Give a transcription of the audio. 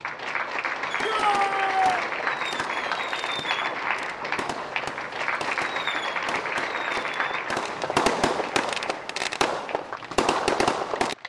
(no speech)